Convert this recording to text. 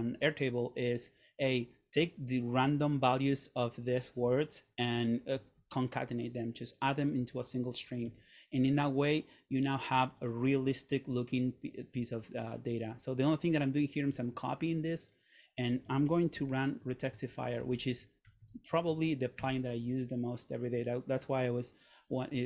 Airtable is take the random values of these words and concatenate them, just add them into a single string. And in that way, you now have a realistic looking piece of data. So the only thing that I'm doing here is I'm copying this, and I'm going to run Retexifier, which is probably the plugin that I use the most every day. That's why I was